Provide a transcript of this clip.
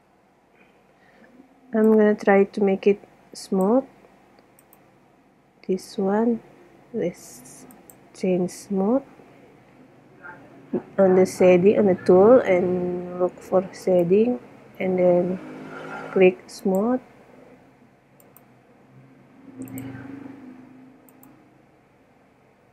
I'm gonna try to make it smooth. This one, let's change smooth on the shading on the tool and look for shading and then click smooth.